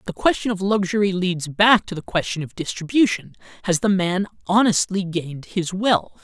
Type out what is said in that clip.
The question of luxury leads back to the question of distribution. Has the man honestly gained his wealth?